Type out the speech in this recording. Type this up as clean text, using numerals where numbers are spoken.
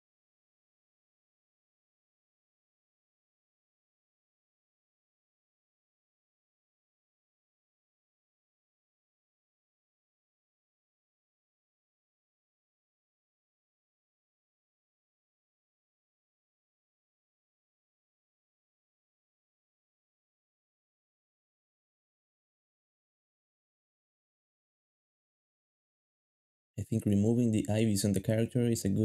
I think removing the IVs on the character is a good